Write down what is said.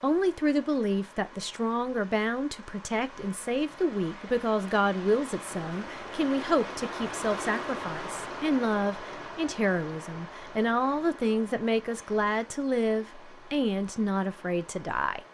Only through the belief that the strong are bound to protect and save the weak because God wills it so, can we hope to keep self-sacrifice and love and heroism and all the things that make us glad to live and not afraid to die.